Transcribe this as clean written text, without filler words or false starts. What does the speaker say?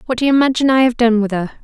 What do you imagine I have done with her?